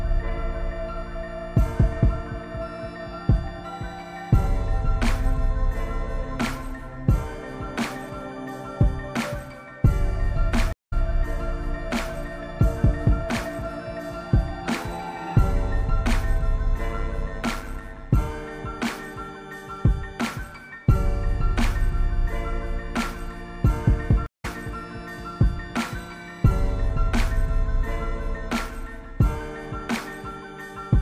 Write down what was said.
(no speech)